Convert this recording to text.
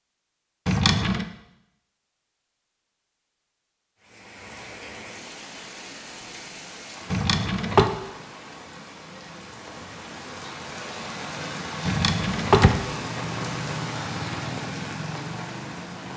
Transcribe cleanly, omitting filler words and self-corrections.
(no speech)